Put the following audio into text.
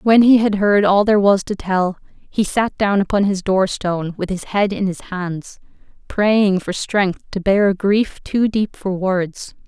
When he had heard all there was to tell, he sat down upon his doorstone with his head in his hands, praying for strength to bear a grief too deep for words.